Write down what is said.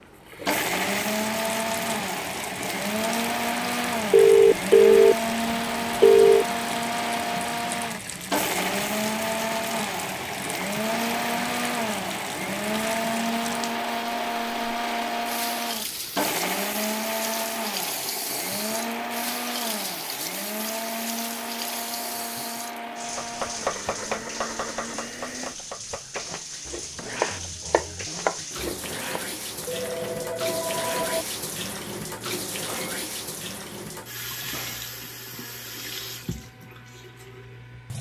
(no speech)